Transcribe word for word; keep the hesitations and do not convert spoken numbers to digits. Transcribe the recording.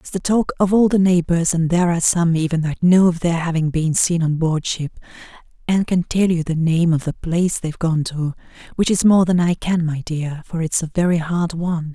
It's the talk of all the neighbors, and there are some even that know of their having been seen on board ship, and can tell you the name of the place they've gone to, which is more than I can, my dear, for it's a very hard one.